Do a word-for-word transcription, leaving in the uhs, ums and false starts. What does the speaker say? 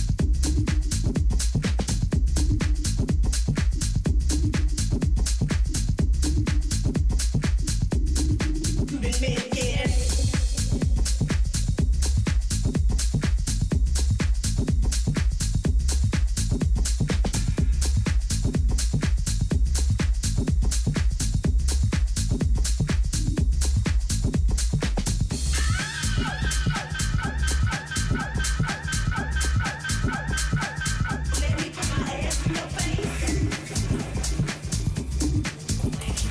(no speech)